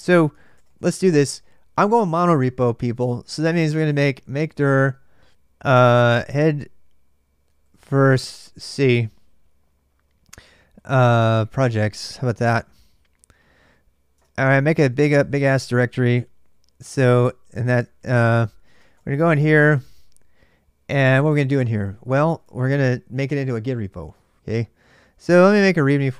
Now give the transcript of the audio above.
So let's do this. I'm going monorepo, people. So that means we're going to make dir head first C projects. How about that? All right, make a big ass directory. So, and that we're gonna go in here, and what we're gonna do in here? Well, we're gonna make it into a Git repo. Okay, so let me make a README